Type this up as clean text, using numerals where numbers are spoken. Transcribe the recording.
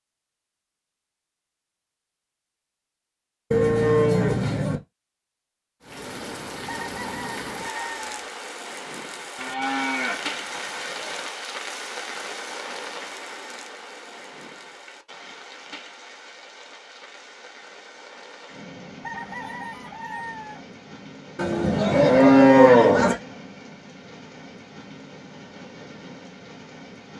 (no speech)